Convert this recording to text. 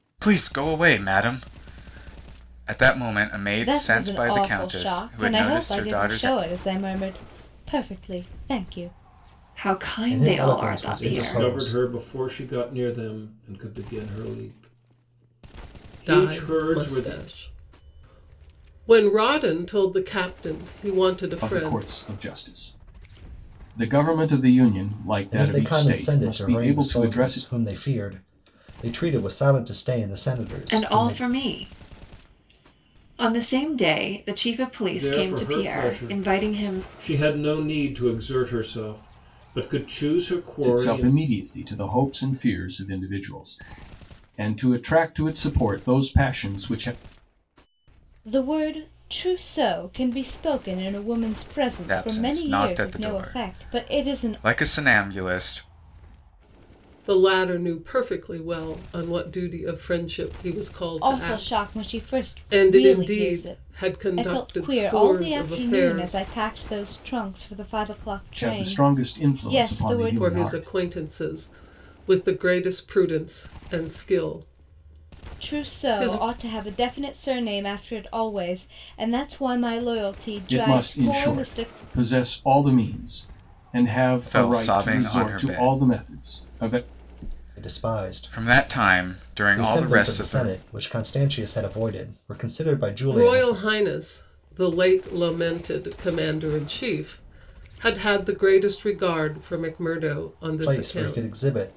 Please go away, madam. At that moment, a maid sent by the Countess, who had noticed her daughter's... show it, as I murmured, "Perfectly, thank you." How kind they all are, thought Peter. They discovered her before she got near them and could begin her leap. Huge herds were there. When Rawdon told the captain he wanted a friend... Of the courts of justice. The government of the Union, like that of each state, must be able to address it whom they feared. They treated with silent disdain the senators. And all for me. On the same day, the chief of police came to Pierre, inviting him... She had no need to exert herself, but could choose her quarry... itself immediately to the hopes and fears of individuals, and to attract to its support those passions which have... The word trousseau can be spoken in a woman's presence for many years with no effect, but it isn't... Like a somnambulist. The latter knew perfectly well on what duty of friendship he was called to act. Awful shock when she first and really indeed it. Had conducted scores all the afternoon as I packed those trunks for the 5 o'clock train. Had the strongest influence upon the human heart. For his acquaintances, with the greatest prudence and skill. Trousseau ought to have a definite surname after it always, and that's why my loyalty drives... It must, in short, possess all the means, and have a right to resort to all the methods of it. Despised. From that time, during all the rest of the Senate, which Constantius had avoided, were considered by Julian... Royal Highness, the late lamented Commander-in-Chief, had had the greatest regard for McMurdo on this account. Place where he could exhibit